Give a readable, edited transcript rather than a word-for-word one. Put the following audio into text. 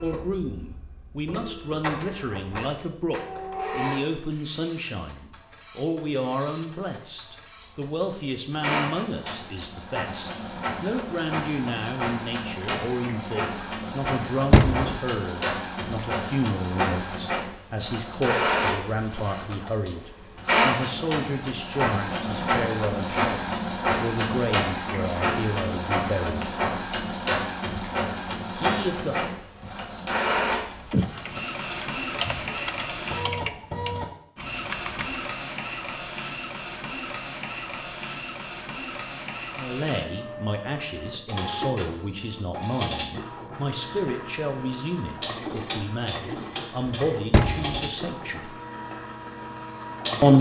or groom, we must run glittering like a brook in the open sunshine, or we are unblessed. The wealthiest man among us is the best. No grandeur now in nature or in book, not a drum was heard, not a funeral note, as his corpse to the rampart he hurried, not a soldier discharged his farewell shot, or the grave where our hero be buried. He of the I lay my ashes in a soil which is not mine. My spirit shall resume it, if we may, unbodied choose a sanctuary.